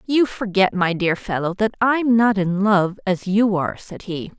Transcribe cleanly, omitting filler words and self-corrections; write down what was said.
"You forget, my dear fellow, that I'm not in love as you are," said he.